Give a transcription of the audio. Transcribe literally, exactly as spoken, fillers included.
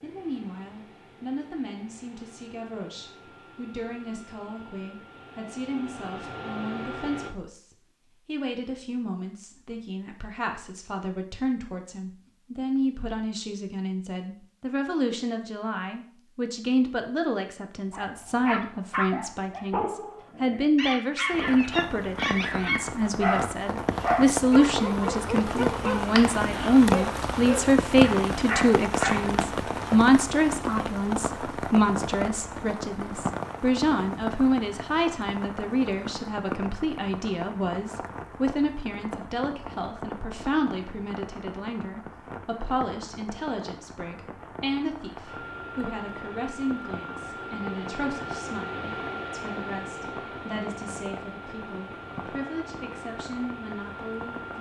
In the meanwhile, none of the men seemed to see Gavroche, who during this colloquy had seated himself on one of the fence posts. He waited a few moments, thinking that perhaps his father would turn towards him. Then he put on his shoes again and said, "The Revolution of July, which gained but little acceptance outside of France by kings, had been diversely interpreted in France, as we have said. This solution, which is complete on one side only, leads her fatally to two extremes: monstrous opulence, monstrous wretchedness." Brujon, of whom it is high time that the reader should have a complete idea, was, with an appearance of delicate health and a profoundly premeditated languor, a polished, intelligent sprig, and a thief, who had a caressing glance and an atrocious smile for the rest, that is to say, for the people. Privilege, exception, monopoly,